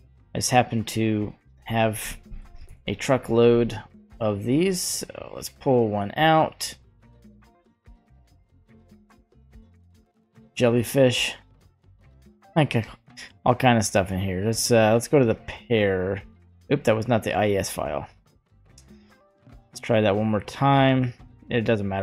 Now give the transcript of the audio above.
I just happen to have a truckload of these, so let's pull one out. Jellyfish. Okay, all kind of stuff in here. Let's go to the pair. Oop, that was not the IES file. Let's try that one more time. It doesn't matter.